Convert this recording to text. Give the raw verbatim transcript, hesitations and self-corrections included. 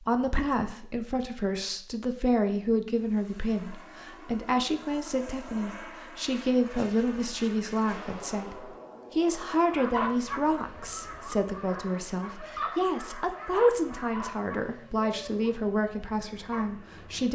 On the path in front of her stood the fairy who had given her the pin, and as she glanced at Tephany, she gave a little mischievous laugh and said, "He is harder than these rocks," said the girl to herself. "Yes, a thousand times harder." Obliged to leave her work and pass her time, she